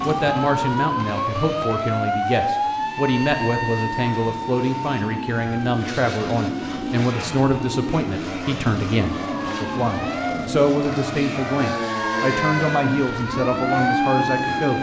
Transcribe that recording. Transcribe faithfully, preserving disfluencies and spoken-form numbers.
What that Martian mountain elk had hoped for can only be guessed. What he met with was a tangle of floating finery carrying a numbed traveler on it, and with a snort of disappointment, he turned again, to fly. So, with a disdainful glance, I turned on my heels and set off alone as hard as I could go